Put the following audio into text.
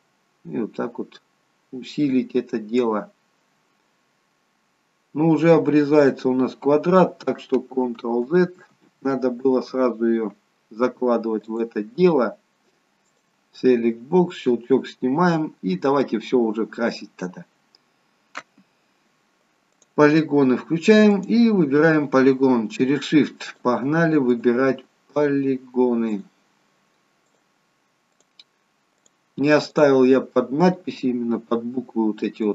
И вот так вот усилить это дело. Ну, уже обрезается у нас квадрат, так что Ctrl-Z. Надо было сразу ее закладывать в это дело. Select Box, щелчок снимаем. И давайте все уже красить тогда. Полигоны включаем и выбираем полигон. Через Shift погнали выбирать полигоны. Не оставил я под надписи, именно под буквы вот эти вот